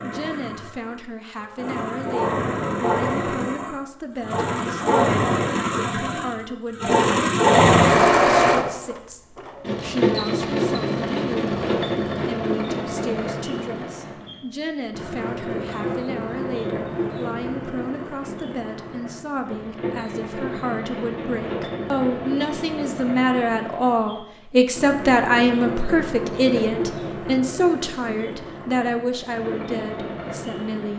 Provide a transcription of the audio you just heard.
Janet found her half an hour later, lying prone across the bed on the floor, as if her heart would burst. She lost herself in the room and went upstairs to dress. Janet found her half an hour later, lying prone across the bed and sobbing as if her heart would break. Oh, nothing is the matter at all, except that I am a perfect idiot, and so tired that I wish I were dead, said Millie.